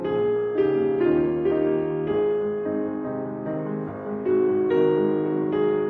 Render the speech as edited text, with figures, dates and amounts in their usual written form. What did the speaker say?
(no speech)